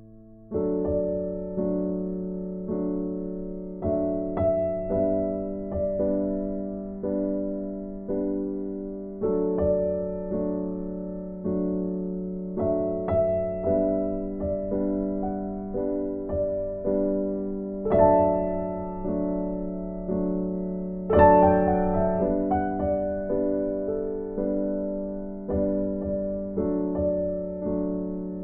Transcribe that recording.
(no speech)